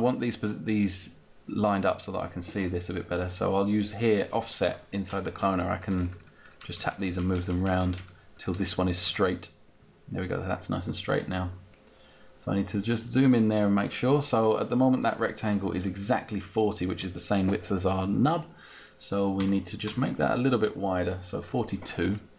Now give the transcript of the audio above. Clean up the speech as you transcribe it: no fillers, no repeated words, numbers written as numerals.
I want these lined up so that I can see this a bit better. So I'll use here offset inside the cloner. I can just tap these and move them around till this one is straight. There we go, that's nice and straight now. So I need to just zoom in there and make sure. So at the moment that rectangle is exactly 40, which is the same width as our nub. So we need to just make that a little bit wider, so 42.